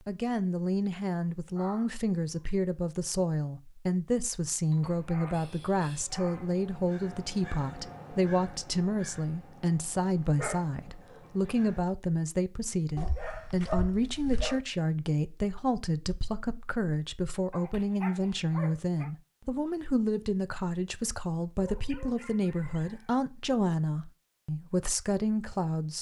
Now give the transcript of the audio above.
Again the lean hand with long fingers appeared above the soil, and this was seen groping about the grass till it laid hold of the teapot. They walked timorously, and side by side, looking about them as they proceeded, and on reaching the churchyard gate they halted to pluck up courage before opening and venturing within. The woman who lived in the cottage was called by the people of the neighborhood Aunt Joanna. With scudding clouds